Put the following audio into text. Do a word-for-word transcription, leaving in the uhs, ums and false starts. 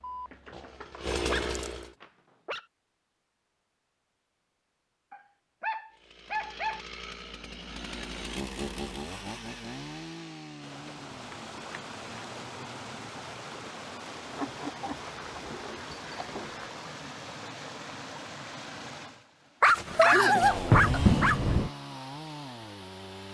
(no speech)